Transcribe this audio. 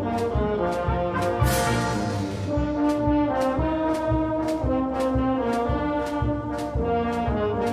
(no speech)